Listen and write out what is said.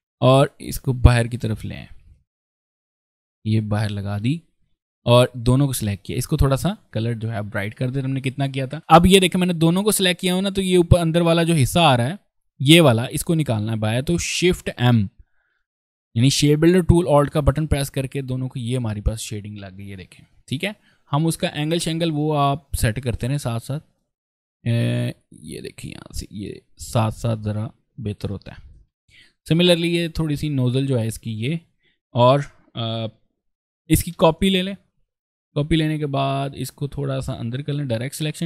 और इसको बाहर की तरफ ले आए, ये बाहर लगा दी और दोनों को सिलेक्ट किया। इसको थोड़ा सा कलर जो है ब्राइट कर दे, हमने कितना किया था। अब ये देखें मैंने दोनों को सिलेक्ट किया हो ना, तो ये ऊपर अंदर वाला जो हिस्सा आ रहा है ये वाला, इसको निकालना है बाहर। तो शिफ्ट M यानी शेड बिल्डर टूल ऑल्ट का बटन प्रेस करके दोनों को, ये हमारे पास शेडिंग लग गई है, देखें। ठीक है, हम उसका एंगल शेंगल वो आप सेट करते हैं साथ साथ। ये देखिए यहाँ से ये साथ साथ ज़रा बेहतर होता है। सिमिलरली ये थोड़ी सी नोज़ल जो है इसकी ये, और इसकी कॉपी ले लें। कॉपी लेने के बाद इसको थोड़ा सा अंदर कर लें, डायरेक्ट सिलेक्शन